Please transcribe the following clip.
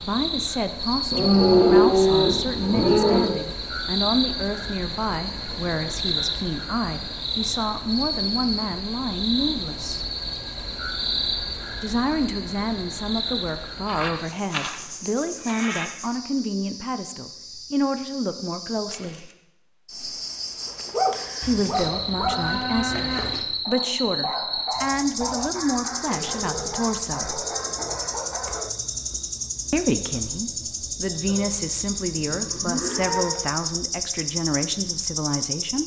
By the said posture, Ralph saw certain men standing, and on the earth nearby, whereas he was keen-eyed, he saw more than one man lying moveless. Desiring to examine some of the work far overhead, Billy clambered up on a convenient pedestal in order to look more closely. He was built much like Esther, but shorter, and with a little more flesh about the torso. Theory, Kinney, that Venus is simply the Earth plus several thousand extra generations of civilization?